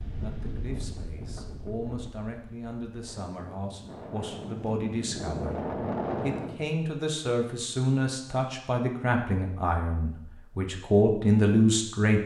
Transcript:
At the cliff's base, almost directly under the summer house, was the body discovered. It came to the surface soon as touched by the grappling iron, which caught in the loose drapery.